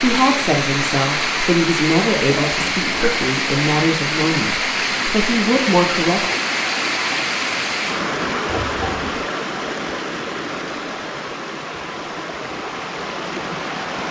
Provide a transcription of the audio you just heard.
He had said of himself that he was never able to speak quickly in matters of moment, but he would more correctly.